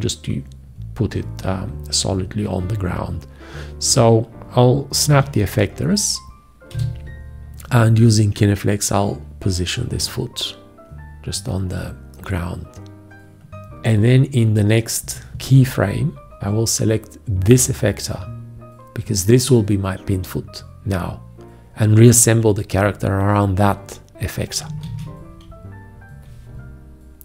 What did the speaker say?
just to put it solidly on the ground. So I'll snap the effectors, and using Kineflex I'll position this foot just on the ground. And then in the next keyframe I will select this effector, because this will be my pin foot now, and reassemble the character around that effector.